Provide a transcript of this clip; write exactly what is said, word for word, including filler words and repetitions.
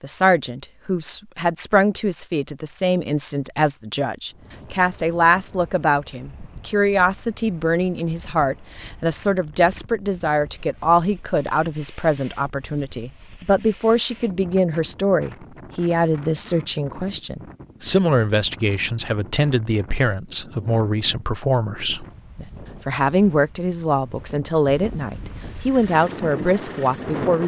The sergeant, who had sprung to his feet at the same instant as the judge, cast a last look about him, curiosity burning in his heart, and a sort of desperate desire to get all he could out of his present opportunity. But before she could begin her story, he added this searching question. Similar investigations have attended the appearance of more recent performers. For having worked at his law books until late at night, he went out for a brisk walk before